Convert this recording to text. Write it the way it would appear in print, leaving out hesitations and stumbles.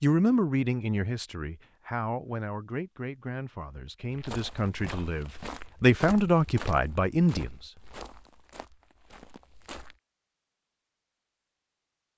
You remember reading in your history how, when our great-great-grandfathers came to this country to live, they found it occupied by Indians.